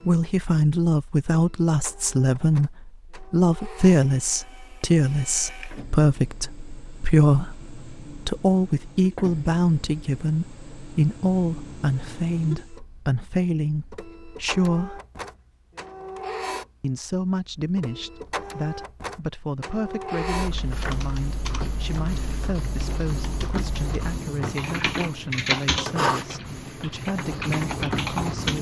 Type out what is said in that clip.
Will he find love without lust's leaven? Love fearless, tearless, perfect, pure, to all with equal bounty given, in all unfeigned, unfailing, sure, in so much diminished that, but for the perfect regulation of her mind, she might have felt disposed to question the accuracy of that portion of the late service which had declared that the console